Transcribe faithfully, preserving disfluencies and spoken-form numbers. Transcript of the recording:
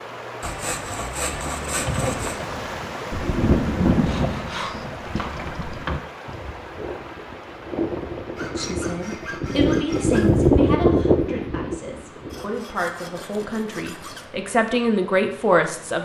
She said, "It will be the same as if we had a hundred vices." One part of the whole country, excepting in the great forests of